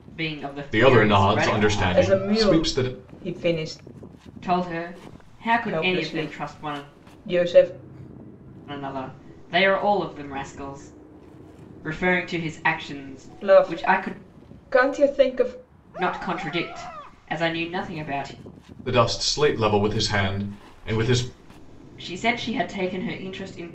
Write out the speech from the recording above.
being of the other nods, understanding, sweeps the... He finished. Told her, how could any of them trust one another? They are all of them rascals. Referring to his actions, which I could... Can't you think of... Not contradict, as I knew nothing about him. The dust slate level with his hand, and with his... She said she had taken her interest in